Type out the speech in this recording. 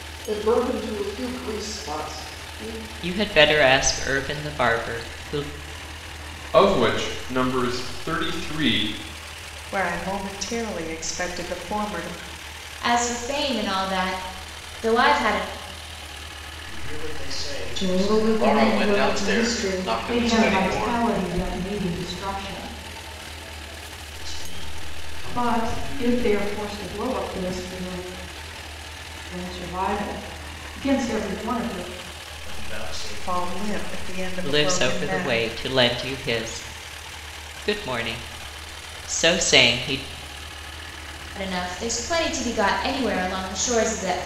and bump into a few police spots. You had better ask Irvin the barber, of which number is 33. Where I momentarily expected the former to... As for fame and all that, though I've had a... You hear what they say? Barrow went downstairs, not going to do anymore. But if they are forced to blow up the mystery room, then survival against every one of them. Fall limp at the end of lives over the way to lend you his. Good morning. So saying, he... Enough. There's plenty to be got anywhere along the shores of the